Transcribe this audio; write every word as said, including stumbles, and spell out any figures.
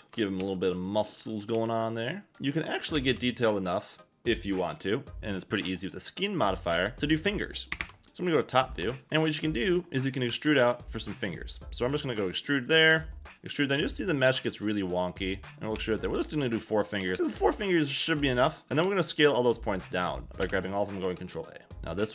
Give him a little bit of muscles going on there. You can actually get detailed enough if you want to, and it's pretty easy with the skin modifier to do fingers. So I'm gonna go to top view, and what you can do is you can extrude out for some fingers. So I'm just gonna go extrude there, extrude there. You'll see the mesh gets really wonky, and we'll extrude it there. We're just gonna do four fingers. The four fingers should be enough, and then we're gonna scale all those points down by grabbing all of them and going Control A. Now this